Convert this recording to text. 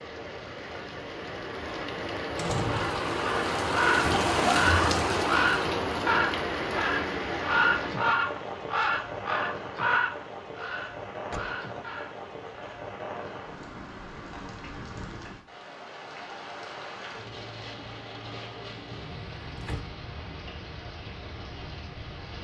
(no speech)